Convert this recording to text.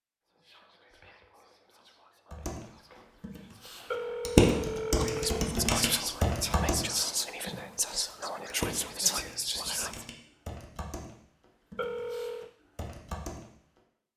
(no speech)